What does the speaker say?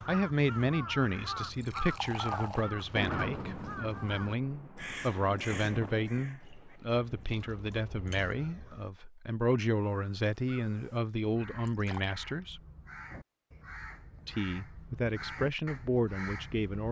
I have made many journeys to see the pictures of the brothers Van Eyck, of Memling, of Roger van der Weyden, of the painter of the Death of Mary, of Ambrogio Lorenzetti, and of the old Umbrian masters. With that expression of boredom which gave an